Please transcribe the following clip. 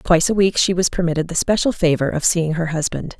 Twice a week, she was permitted the special favor of seeing her husband.